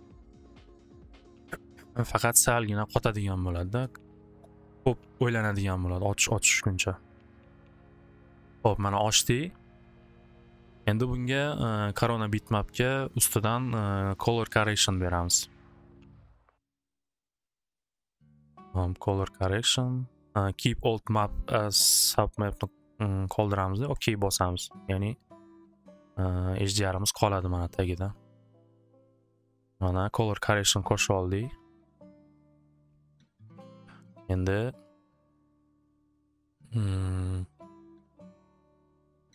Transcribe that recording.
Faqat salgina qotadigan bo'ladi-da. Ko'p o'ylanadigan bo'ladi ochishguncha. Xo'p, mana ochdik. Endi bunga Corona bitmapga ustidan color correction beramiz. Color correction, keep old map as submap qoldiramiz, OK bosamiz. Ya'ni HDR'imiz qoladi mana tagida. Mana color correction qo'shib oldik. Endi